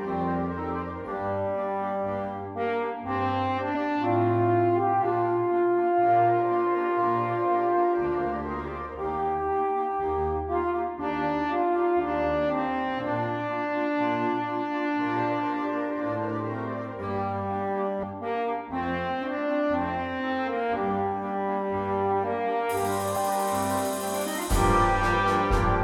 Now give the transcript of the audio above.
(no speech)